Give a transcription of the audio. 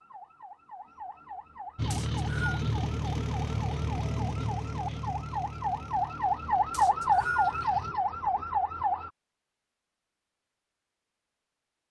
(no speech)